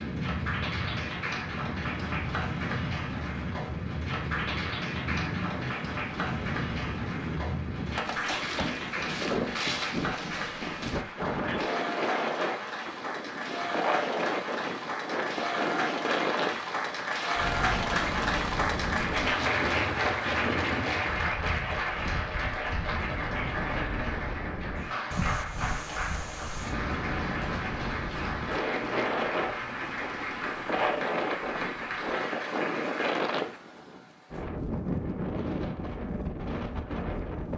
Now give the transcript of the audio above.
(no speech)